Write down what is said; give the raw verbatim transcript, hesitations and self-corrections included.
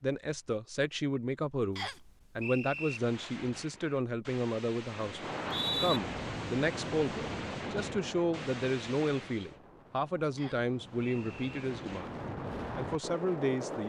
Then Esther said she would make up her room, and when that was done, she insisted on helping her mother with the housework. Come, the next polka. Just to show that there is no ill feeling, half a dozen times William repeated his demand, and for several days the